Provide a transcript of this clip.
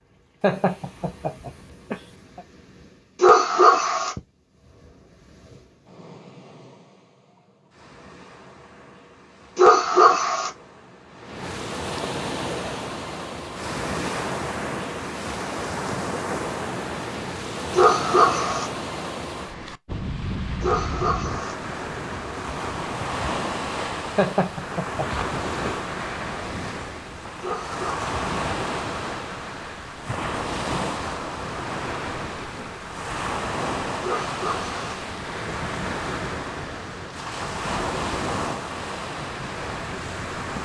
(no speech)